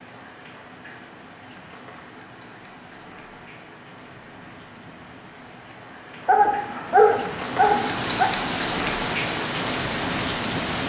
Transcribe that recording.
(no speech)